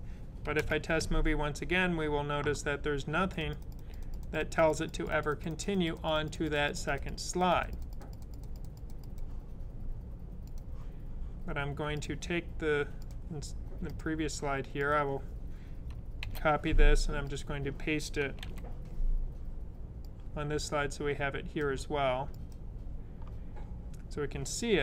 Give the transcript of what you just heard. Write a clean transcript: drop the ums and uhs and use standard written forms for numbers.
But if I test movie once again, we will notice that there's nothing that tells it to ever continue on to that second slide. But I'm going to take the previous slide here. I will copy this, and I'm just going to paste it on this slide so we have it here as well, so we can see it.